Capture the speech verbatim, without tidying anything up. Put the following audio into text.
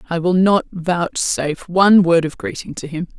I will not vouchsafe one word of greeting to him.